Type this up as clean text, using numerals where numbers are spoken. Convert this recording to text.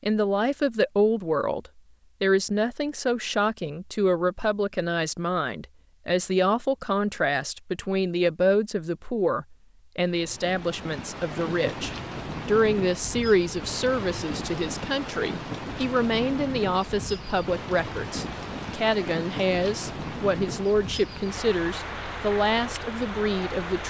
In the life of the Old World there is nothing so shocking to a republicanized mind as the awful contrast between the abodes of the poor and the establishments of the rich. During this series of services to his country, he remained in the office of public records. Cadogan has what his lordship considers the last of the breed of the